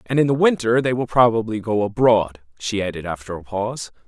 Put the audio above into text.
And in the winter they will probably go abroad, she added after a pause.